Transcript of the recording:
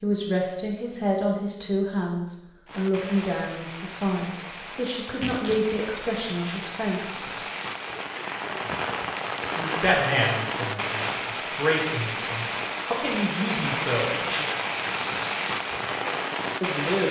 He was resting his head on his two hands and looking down into the fire, so she could not read the expression on his face. That man is going to break me. How can you use me so? Live